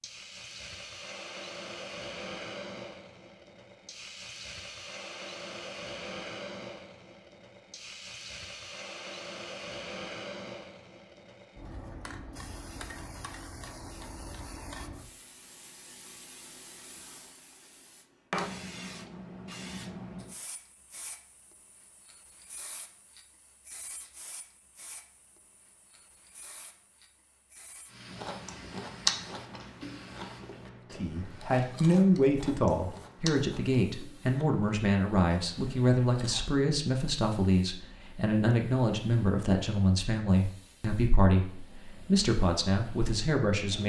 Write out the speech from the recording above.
Had no weight at all. Carriage at the gate, and Mortimer's man arrives, looking rather like a spurious Mephistopheles, and an unacknowledged member of that gentleman's family. Happy party. Mr. Podsnap, with his hairbrushes